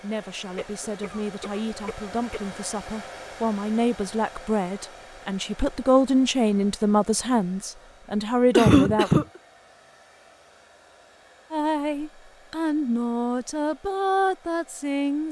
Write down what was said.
Never shall it be said of me that I eat apple dumpling for supper, while my neighbours lack bread." And she put the golden chain into the mother's hands, and hurried on without... I am not a bird that sings